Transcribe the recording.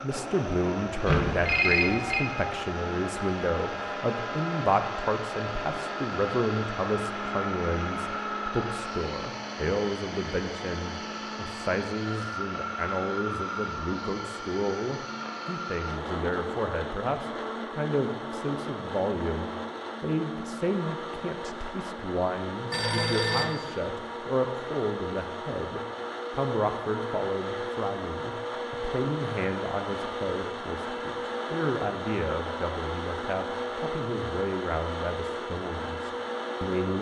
Mr. Bloom turned at Gray's confectioner's window of in-bought parts and passed the Reverend Thomas Conlin's bookstore. Tales of the bench and the sizes and annals of the Bluecoat School. Few things in their forehead, perhaps, kind of sense of volume. They say you can't taste wine with your eyes shut or a cold in the head. Tom Rockford followed, frowning, a plain hand on his clerical speech. Clear idea of double he must have, helping his way round by the stones.